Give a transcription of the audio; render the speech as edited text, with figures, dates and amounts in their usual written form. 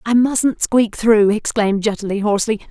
"I mustn't squeak through," exclaimed Jutterly hoarsely.